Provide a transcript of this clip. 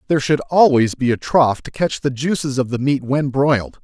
There should always be a trough to catch the juices of the meat when broiled.